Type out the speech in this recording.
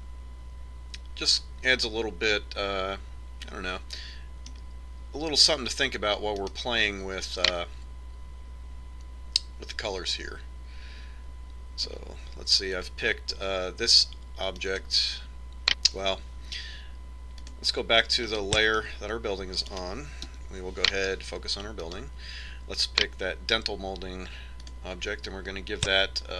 just adds a little bit, I don't know, a little something to think about while we're playing with the colors here. So let's see, I've picked this object. Well, let's go back to the layer that our building is on. We will go ahead, focus on our building. Let's pick that dental molding object, and we're going to give that